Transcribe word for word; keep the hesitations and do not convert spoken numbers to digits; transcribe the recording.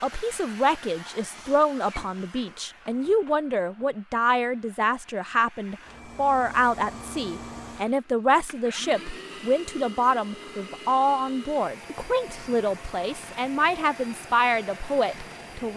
A piece of wreckage is thrown upon the beach, and you wonder what dire disaster happened far out at sea, and if the rest of the ship went to the bottom with all on board. A quaint little place, and might have inspired the poet